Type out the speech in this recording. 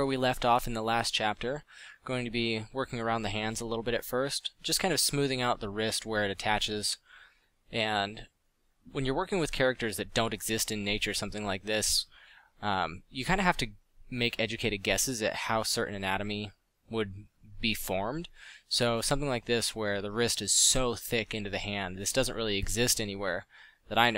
Where we left off in the last chapter, going to be working around the hands a little bit at first, just kind of smoothing out the wrist where it attaches. And when you're working with characters that don't exist in nature, something like this, you kind of have to make educated guesses at how certain anatomy would be formed. So something like this where the wrist is so thick into the hand, this doesn't really exist anywhere that I